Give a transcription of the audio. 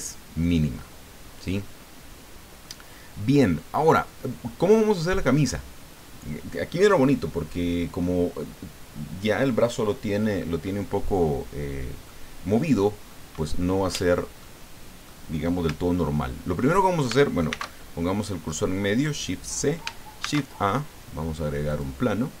mínima, ¿sí? Bien, ahora, ¿cómo vamos a hacer la camisa? Aquí viene lo bonito, porque como ya el brazo lo tiene un poco movido, pues no va a ser, digamos, del todo normal. Lo primero que vamos a hacer, bueno, pongamos el cursor en medio, Shift C, Shift A, vamos a agregar un plano.